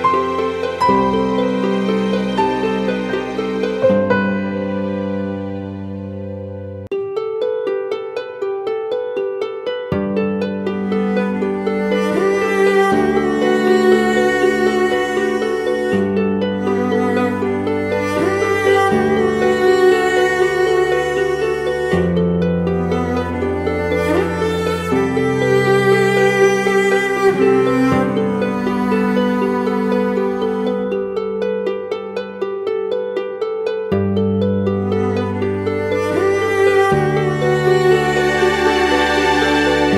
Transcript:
(no speech)